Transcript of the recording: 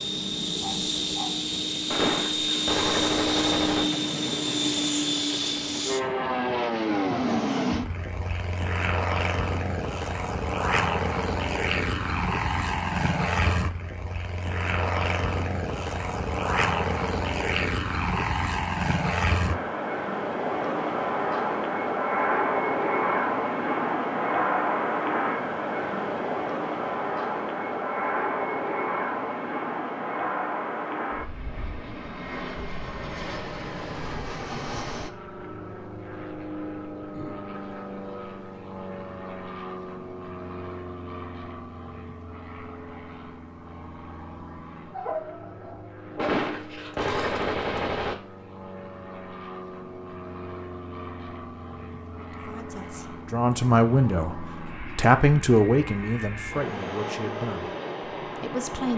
Drawn to my window, tapping to awaken me, then frightened at what she had done. It was plain